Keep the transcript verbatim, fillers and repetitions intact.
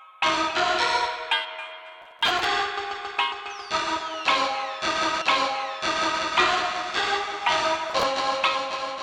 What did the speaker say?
(no speech)